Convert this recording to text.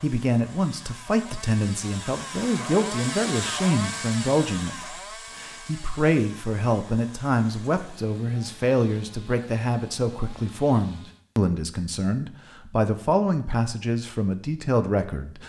He began at once to fight the tendency and felt very guilty and very ashamed for indulging it. He prayed for help and at times wept over his failures to break the habit so quickly formed. England is concerned by the following passages from a detailed record